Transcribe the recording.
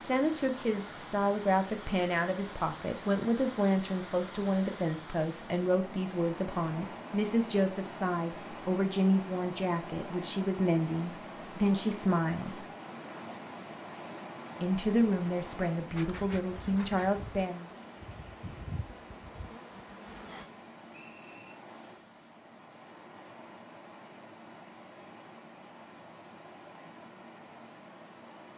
Santa took his stylographic pen out of his pocket, went with his lantern close to one of the fence posts, and wrote these words upon it. Mrs. Joseph sighed over Jimmy's worn jacket, which she was mending. Then she smiled. Into the room there sprang a beautiful little King Charles spaniel.